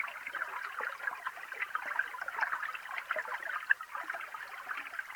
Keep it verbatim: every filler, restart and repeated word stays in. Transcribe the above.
(no speech)